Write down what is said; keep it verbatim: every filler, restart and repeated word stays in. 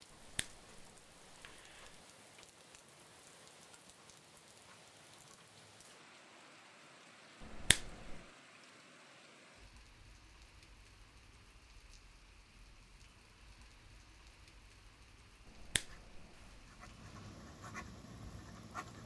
(no speech)